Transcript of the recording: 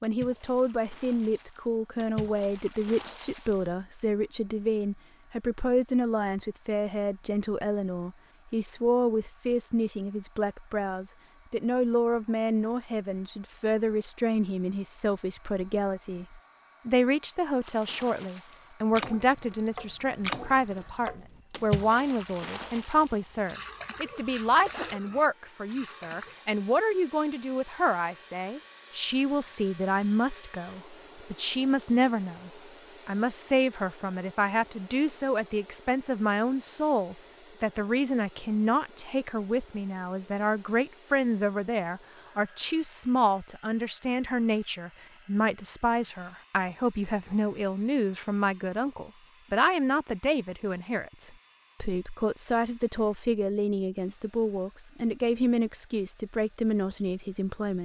when he was told by thin–lipped, cool Colonel Wade that the rich shipbuilder, Sir Richard Devine, had proposed an alliance with fair–haired, gentle Ellinor, he swore, with fierce knitting of his black brows, that no law of man nor heaven should further restrain him in his selfish prodigality. They reached the hotel shortly, and were conducted to Mr. Stretton's private apartment, where wine was ordered and promptly served. "It's to be life and work for you, sir, and what are you going to do with her, I say?" "She will see that I must go, but she must never know. I must save her from it if I have to do so at the expense of my own soul, that the reason I cannot take her with me now is that our great friends over there are too small to understand her nature and might despise her. I hope you have no ill news from my good uncle, but I am not the David who inherits." Poop caught sight of the tall figure leaning against the bulwarks, and it gave him an excuse to break the monotony of his employment.